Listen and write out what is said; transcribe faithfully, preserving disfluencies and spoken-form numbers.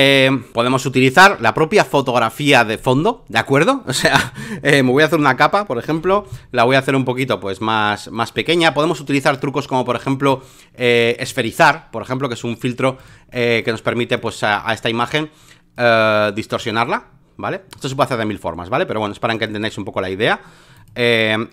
Eh, podemos utilizar la propia fotografía de fondo, ¿de acuerdo? O sea, eh, me voy a hacer una capa, por ejemplo, la voy a hacer un poquito pues más, más pequeña. Podemos utilizar trucos como por ejemplo eh, esferizar, por ejemplo, que es un filtro eh, que nos permite pues a, a esta imagen eh, distorsionarla, ¿vale? Esto se puede hacer de mil formas, ¿vale? Pero bueno, es para que entendáis un poco la idea. Eh,